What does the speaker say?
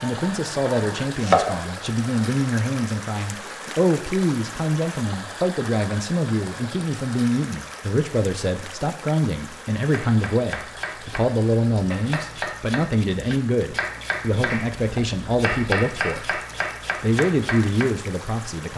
When the princess saw that her champion was falling, she began wringing her hands and crying, "Oh, please, kind gentlemen, fight the dragon, some of you, and keep me from being eaten." The rich brother said, "Stop grinding," in every kind of way. He called the little mill names, but nothing did any good, to the hope and expectation all the people looked for. They waited through the years for the prophecy to come.